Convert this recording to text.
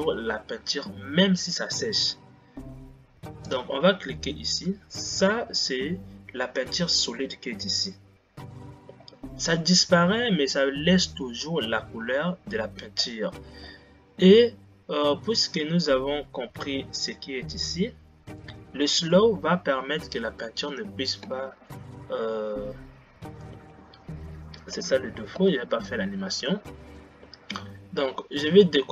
la peinture même si ça sèche. Donc on va cliquer ici. Ça c'est la peinture solide qui est ici. Ça disparaît mais ça laisse toujours la couleur de la peinture. Et puisque nous avons compris ce qui est ici, le slow va permettre que la peinture ne puisse pas... c'est ça le défaut, il n'a pas fait l'animation. Donc je vais découvrir